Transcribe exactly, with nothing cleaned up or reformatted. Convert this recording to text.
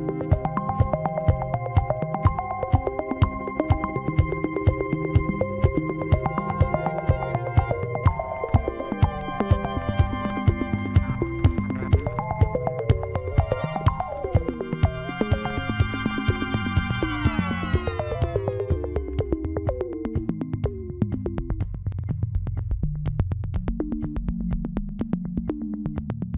(no speech)